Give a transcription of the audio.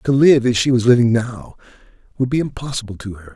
To live as she was living now would be impossible to her.